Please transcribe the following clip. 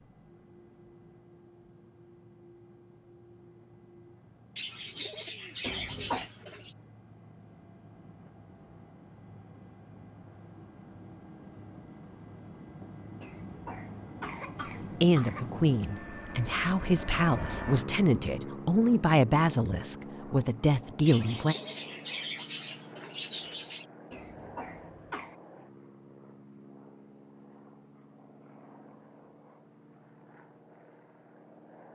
And of the queen, and how his palace was tenanted only by a basilisk with a death-dealing plague.